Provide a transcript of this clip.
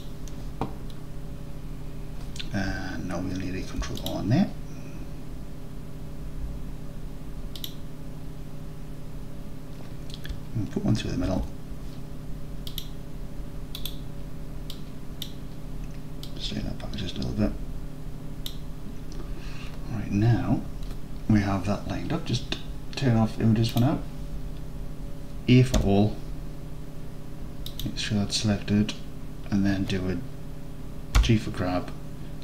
Now we'll need a Control on that. We'll put one through the middle. Straighten that back just a little bit. Right, now we have that lined up. Just turn off images for now. A for all. Make sure that's selected, and then do a G for grab.